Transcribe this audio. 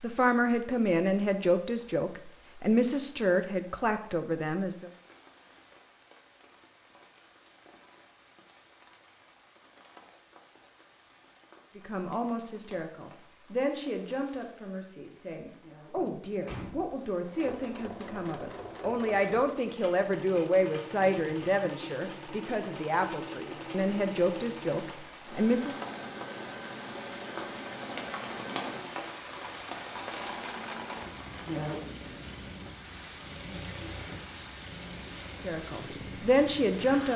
The farmer had come in and had joked his joke, and Mrs. Sturt had clapped over them as though become almost hysterical. Then she had jumped up from her seat, saying, "Oh dear, what will Dorothea think has become of us? Only I don't think he'll ever do away with cider in Devonshire because of the apple trees." And then had joked his joke, and Mrs. hysterical. Then she had jumped up